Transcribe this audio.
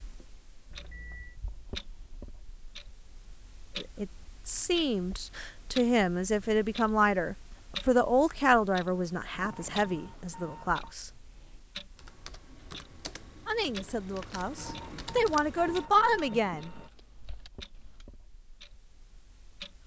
It seemed to him as if it had become lighter, for the old cattle driver was not half as heavy as Little Klaus. "Running," said Little Klaus. "They want to go to the bottom again."